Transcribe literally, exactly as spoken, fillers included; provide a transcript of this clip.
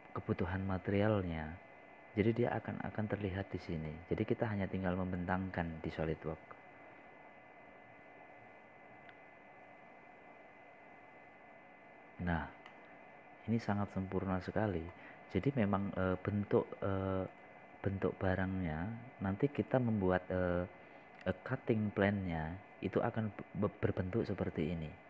kebutuhan materialnya. Jadi dia akan akan terlihat di sini. Jadi kita hanya tinggal membentangkan di SolidWorks. Nah, ini sangat sempurna sekali. Jadi memang e, bentuk e, bentuk barangnya nanti kita membuat e, e, cutting plan-nya itu akan berbentuk seperti ini.